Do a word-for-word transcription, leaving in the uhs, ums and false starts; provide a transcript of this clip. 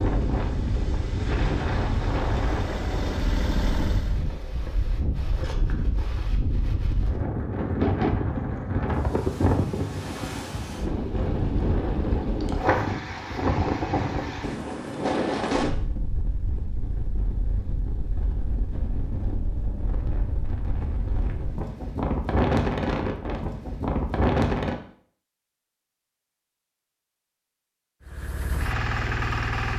(no speech)